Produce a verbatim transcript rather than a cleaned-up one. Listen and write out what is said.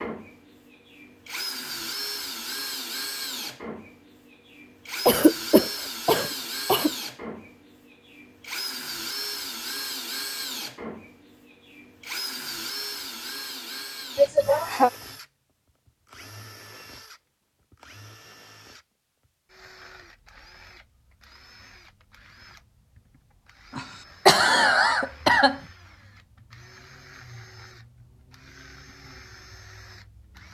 (no speech)